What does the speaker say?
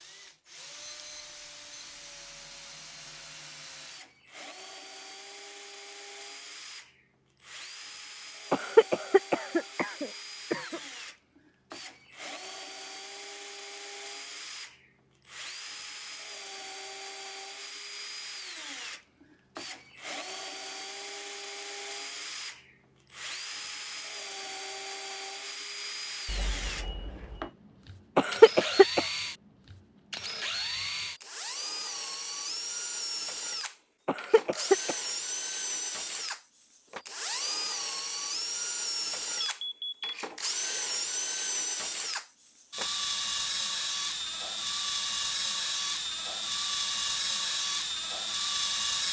(no speech)